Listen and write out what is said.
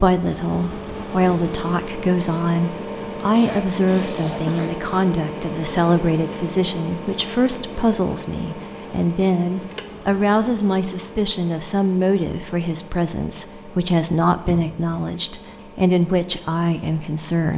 But little, while the talk goes on, I observe something in the conduct of the celebrated physician which first puzzles me, and then arouses my suspicion of some motive for his presence which has not been acknowledged, and in which I am concerned.